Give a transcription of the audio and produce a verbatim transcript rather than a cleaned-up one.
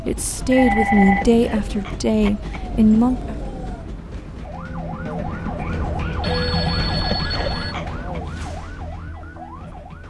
It stayed with me day after day, and month after